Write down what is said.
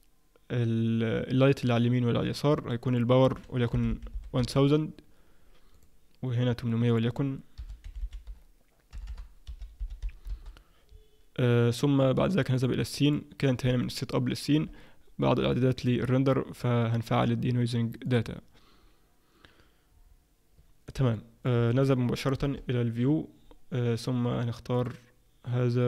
اللايت اللي على اليمين واللي على اليسار هيكون الباور وليكن 1000 وهنا 800 وليكن. ثم بعد ذلك نذهب الى السين. كده انتهينا من السيت اب للسين. بعض الاعدادات للرندر، فهنفعل الدي نويزنج داتا. تمام. نذهب مباشرة الى الفيو، ثم هنختار هذا